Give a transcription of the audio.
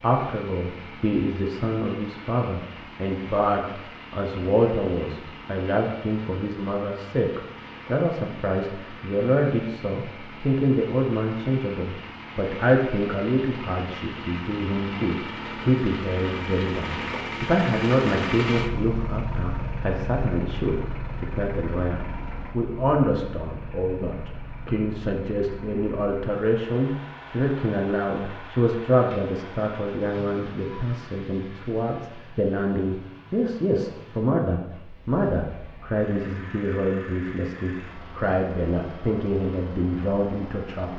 After all, he is the son of his father, and bad as Walter was, I liked him for his mother's sake. Rather surprised, Leonora did so, thinking the old man changeable, but I think a little hardship will do him good. He behaved very well. If I had not my business to look after, I certainly should, replied the lawyer. We understand all that. Can you suggest any alteration? Shrieking aloud, she was dragged by the startled young man into the passage and towards the landing. Yes, for murder. Murder, cried Mrs. Gilroy breathlessly. Cried Bernard, thinking he had been drawn into a trap.